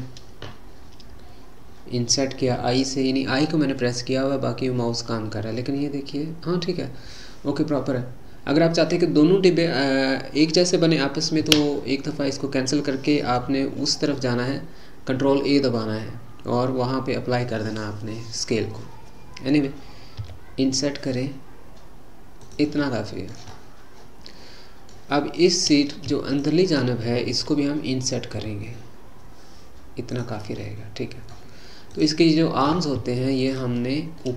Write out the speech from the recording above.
Insert किया आई से ही नहीं, आई को मैंने प्रेस किया हुआ, बाकी वो माउस काम कर रहा है। लेकिन ये देखिए हाँ ठीक है, ओके प्रॉपर है। अगर आप चाहते हैं कि दोनों डिब्बे एक जैसे बने आपस में, तो एक दफ़ा इसको कैंसिल करके आपने उस तरफ जाना है, कंट्रोल ए दबाना है और वहाँ पे अप्लाई कर देना आपने स्केल को। एनीवे इंसर्ट करें, इतना काफ़ी है। अब इस सीट जो अंदरली जानब है इसको भी हम इंसर्ट करेंगे, इतना काफ़ी रहेगा, ठीक है। तो इसके जो आर्म्स होते हैं ये हमने